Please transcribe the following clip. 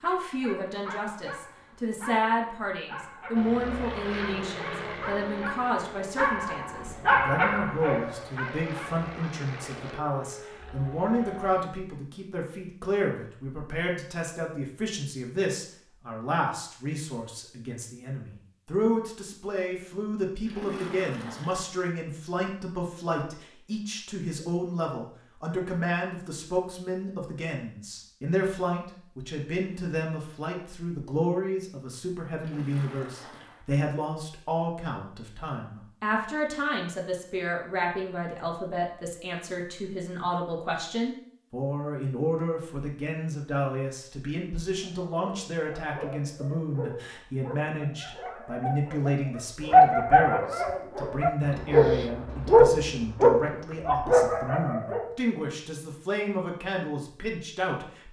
How few have done justice to the sad partings, the mournful alienations that have been caused by circumstances. Ragnar rose to the big front entrance of the palace, and warning the crowd of people to keep their feet clear of it, we prepared to test out the efficiency of this, our last resource against the enemy. Through its display flew the people of the Gens, mustering in flight above flight, each to his own level, under command of the spokesman of the Gens. In their flight, which had been to them a flight through the glories of a superheavenly universe, they had lost all count of time. After a time, said the spirit, rapping by the alphabet this answer to his inaudible question. For in order for the Gens of Dalius to be in position to launch their attack against the moon, he had managed, by manipulating the speed of the barrels, to bring that area into position directly opposite the moon, extinguished as the flame of a candle is pinched out